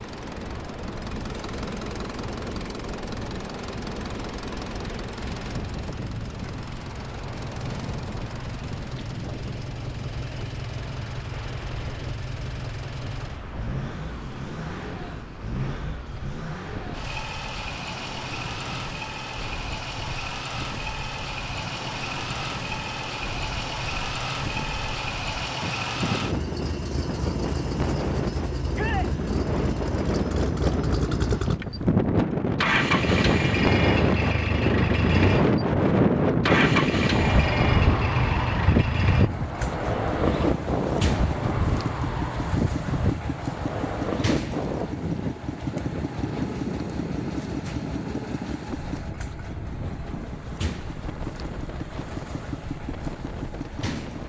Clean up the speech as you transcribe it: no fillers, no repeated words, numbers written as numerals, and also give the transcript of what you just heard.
(no speech)